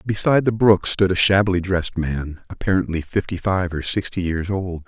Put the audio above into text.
Beside the brook stood a shabbily dressed man, apparently 55 or 60 years old.